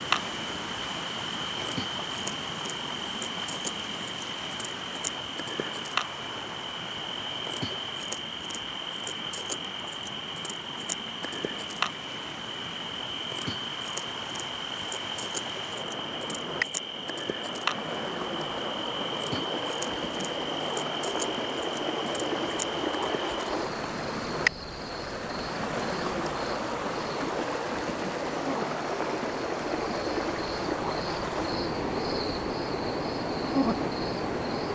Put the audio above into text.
(no speech)